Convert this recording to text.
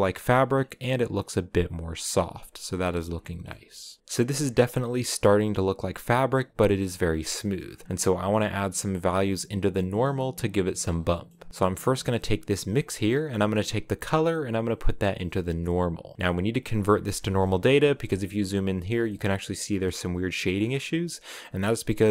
like fabric, and it looks a bit more soft, so that is looking nice. So this is definitely starting to look like fabric, but it is very smooth, and so I want to add some values into the normal to give it some bump. So I'm first going to take this mix here, and I'm going to take the color and I'm going to put that into the normal. Now we need to convert this to normal data, because if you zoom in here, you can actually see there's some weird shading issues, and that's because